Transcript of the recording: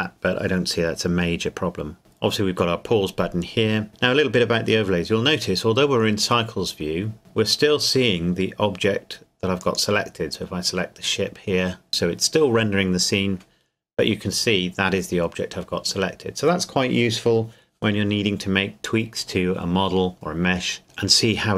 but I don't see that's a major problem. Obviously we've got our pause button here. Now a little bit about the overlays. You'll notice, although we're in cycles view, we're still seeing the object that I've got selected. So if I select the ship here, so it's still rendering the scene, but you can see that is the object I've got selected. So that's quite useful when you're needing to make tweaks to a model or a mesh and see how